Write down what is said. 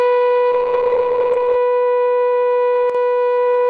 (no speech)